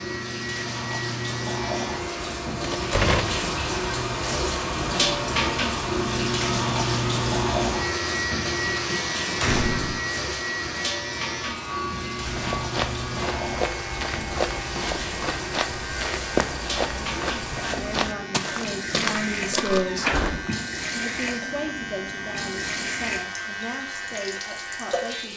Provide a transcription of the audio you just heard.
It was waiting to go down into the cellar and now stays up top waiting